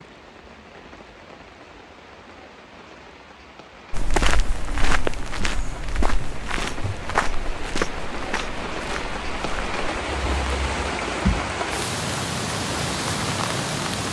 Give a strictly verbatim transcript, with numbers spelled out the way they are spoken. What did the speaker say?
(no speech)